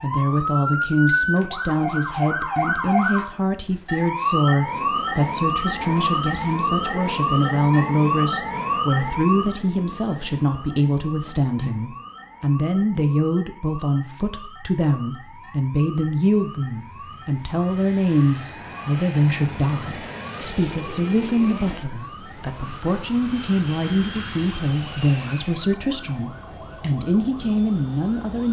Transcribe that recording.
And therewithal the king smote down his head, and in his heart he feared sore that Sir Tristram should get him such worship in the realm of Logres, wherethrough that he himself should not be able to withstand him. And then they yode both on foot to them, and bade them yield them, and tell their names, other they should die. Speak of Sir Lucan the butler, that by fortune he came riding to the same place there as was Sir Tristram, and in he came in none other